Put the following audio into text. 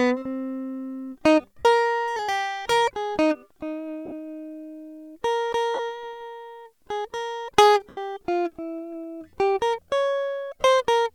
(no speech)